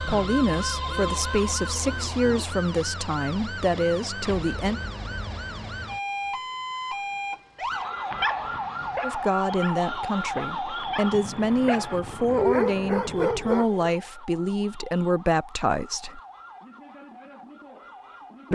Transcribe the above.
Paulinus, for the space of 6 years from this time, that is, till the end of God in that country, and as many as were foreordained to eternal life believed and were baptized.